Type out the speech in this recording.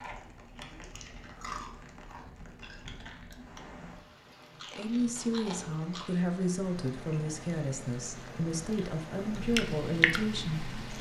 Any serious harm could have resulted from this carelessness in a state of unincurable irritation.